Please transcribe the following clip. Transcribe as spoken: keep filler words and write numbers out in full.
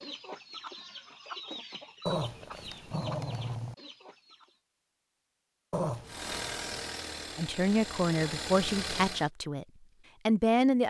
And turn your corner before she can catch up to it. And Ben and the